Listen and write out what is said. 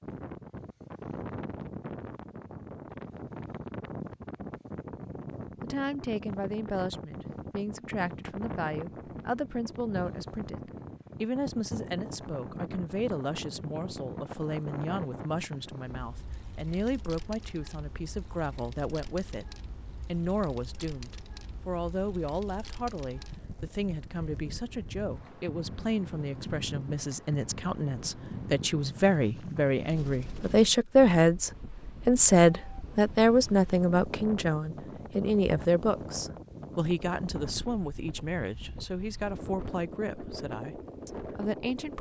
The time taken by the embellishment being subtracted from the value of the principal note as printed. Even as Mrs. Ennis spoke, I conveyed a luscious morsel of filet mignon with mushrooms to my mouth, and nearly broke my tooth on a piece of gravel that went with it. And Nora was doomed, for although we all laughed heartily, the thing had come to be such a joke, it was plain from the expression of Mrs. Innit's countenance that she was very, very angry. But they shook their heads, and said that there was nothing about King John in any of their books. Well, he got into the swim with each marriage, so he's got a 4-ply grip, said I. Of that ancient